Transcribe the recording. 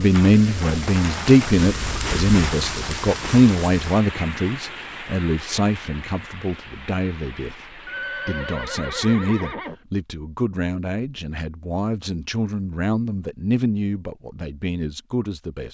been men who had been as deep in it as any of us that have got clean away to other countries and lived safe and comfortable to the day of their death. Didn't die so soon either. Lived to a good round age and had wives and children round them that never knew but what they'd been as good as the best.